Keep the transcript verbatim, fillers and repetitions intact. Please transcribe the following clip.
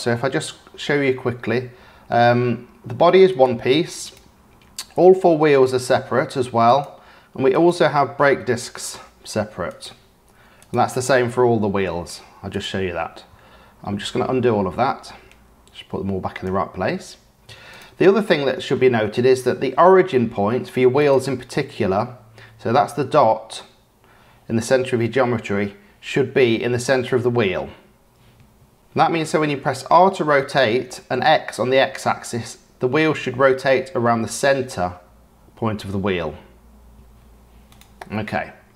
So if I just show you quickly, um, the body is one piece, all four wheels are separate as well, and we also have brake discs separate. And that's the same for all the wheels. I'll just show you that. I'm just going to undo all of that, just put them all back in the right place. The other thing that should be noted is that the origin point for your wheels in particular, so that's the dot in the centre of your geometry, should be in the centre of the wheel. And that means so when you press R to rotate and X on the X-axis, the wheel should rotate around the centre point of the wheel. Okay,